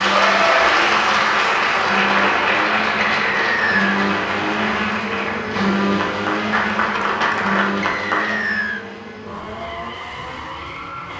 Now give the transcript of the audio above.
(no speech)